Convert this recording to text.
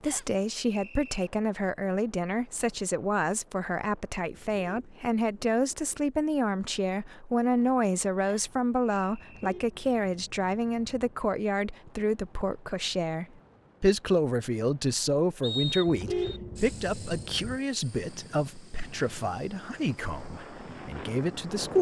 This day she had partaken of her early dinner, such as it was, for her appetite failed, and had dozed asleep in the armchair when a noise arose from below, like a carriage driving into the courtyard through the porte-cochere. His clover field to sow for winter wheat picked up a curious bit of petrified honeycomb and gave it to the school.